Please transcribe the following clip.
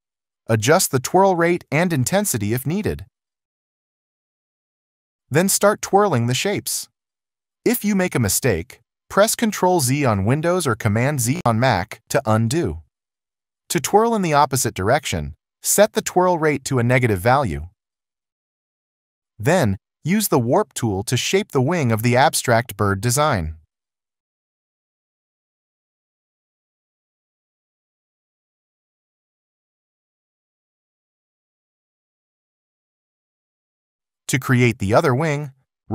Adjust the twirl rate and intensity if needed. Then start twirling the shapes. If you make a mistake, press Ctrl-Z on Windows or Command-Z on Mac to undo. To twirl in the opposite direction, set the twirl rate to a negative value. Then, use the Warp tool to shape the wing of the abstract bird design. To create the other wing,